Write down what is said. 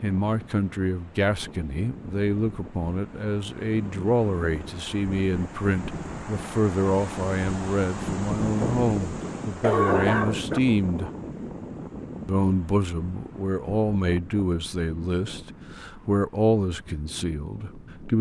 In my country of Gascony, they look upon it as a drollery to see me in print. The further off I am read from my own home, the better I am esteemed. Own bosom, where all may do as they list, where all is concealed,